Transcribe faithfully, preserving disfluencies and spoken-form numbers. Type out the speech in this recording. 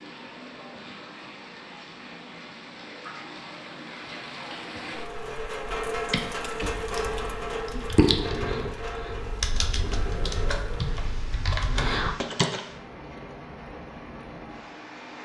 (no speech)